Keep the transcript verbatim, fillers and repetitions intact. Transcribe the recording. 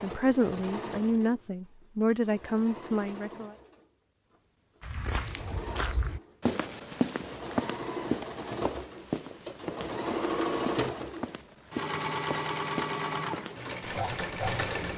and presently I knew nothing, nor did I come to my recollection.